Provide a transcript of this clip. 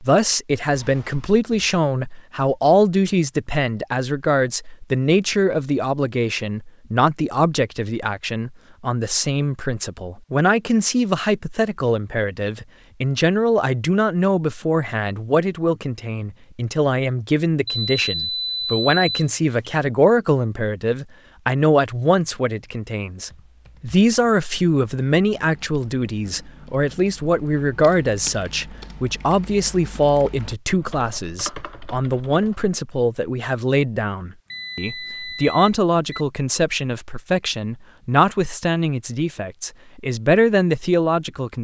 Thus, it has been completely shown how all duties depend as regards the nature of the obligation, not the object of the action, on the same principle. When I conceive a hypothetical imperative, in general I do not know beforehand what it will contain until I am given the condition. But when I conceive a categorical imperative, I know at once what it contains. These are a few of the many actual duties, or at least what we regard as such, which obviously fall into two classes, on the one principle that we have laid down. The ontological conception of perfection, notwithstanding its defects, is better than the theological conception